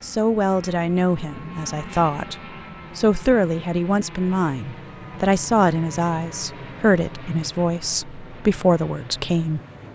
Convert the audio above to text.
So well did I know him, as I thought, so thoroughly had he once been mine, that I saw it in his eyes, heard it in his voice, before the words came.